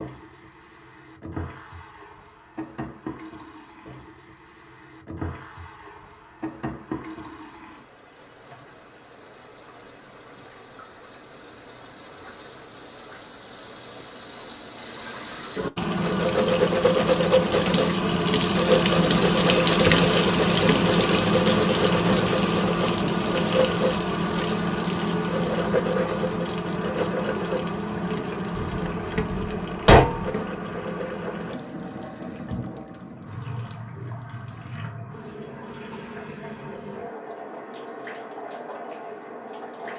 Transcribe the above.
(no speech)